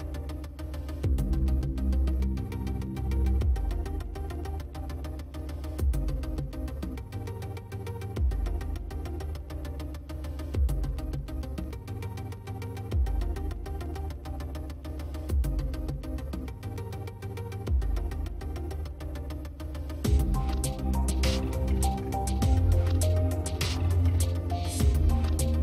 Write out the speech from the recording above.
(no speech)